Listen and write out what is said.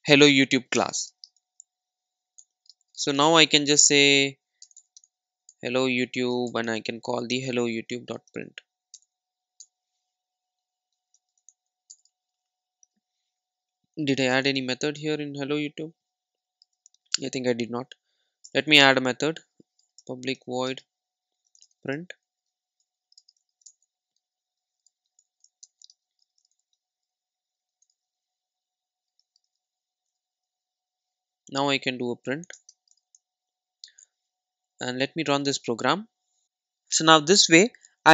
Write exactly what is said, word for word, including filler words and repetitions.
hello YouTube class. So now I can just say hello YouTube and I can call the hello YouTube.print. Did I add any method here in hello YouTube? I think I did not. Let me add a method, public void print. Now I can do a print and let me run this program. So now this way